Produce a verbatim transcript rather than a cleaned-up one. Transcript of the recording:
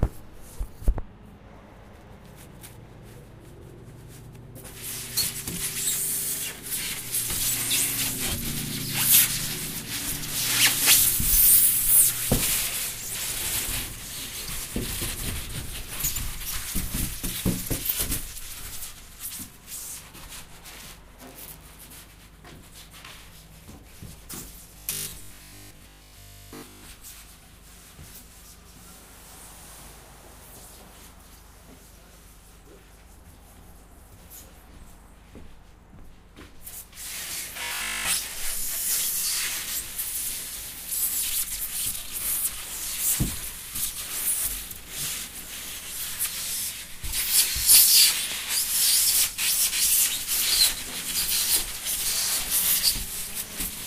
(no speech)